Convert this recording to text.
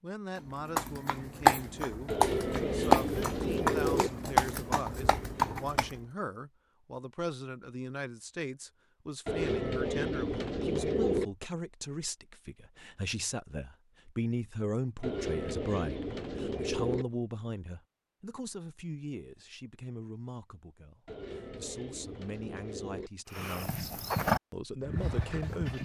When that modest woman came to, she saw 15,000 pairs of eyes watching her while the President of the United States was fanning her tenderly. He was a willful, characteristic figure as she sat there, beneath her own portrait as a bride, which hung on the wall behind her. In the course of a few years, she became a remarkable girl, the source of many anxieties to the nuns. And their mother came over